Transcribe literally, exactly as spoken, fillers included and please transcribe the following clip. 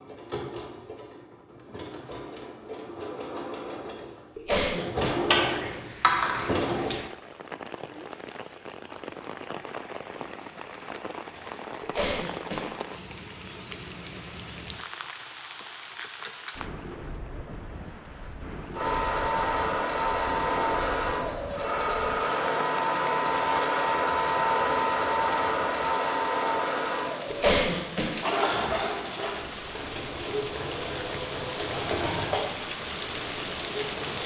(no speech)